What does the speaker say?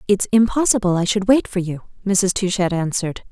"It's impossible I should wait for you," Mrs. Touchette answered.